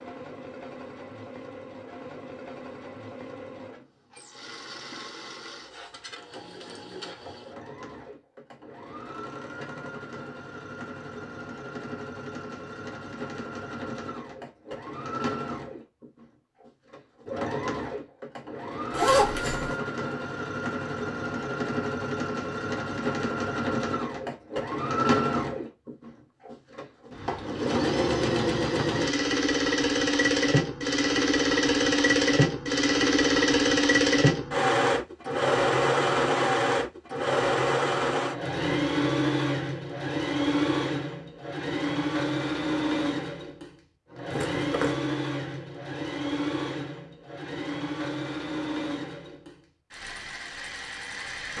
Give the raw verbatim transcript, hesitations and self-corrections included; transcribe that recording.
(no speech)